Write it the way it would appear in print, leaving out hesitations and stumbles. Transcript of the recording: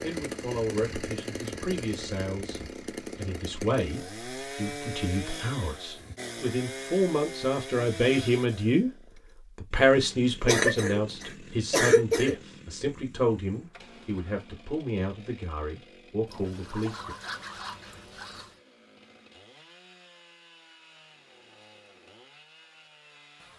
Then would follow a repetition of his previous sales, and in this way he would continue for hours. Within 4 months after I bade him adieu, the Paris newspapers announced his sudden death. I simply told him he would have to pull me out of the gharry or call the policeman.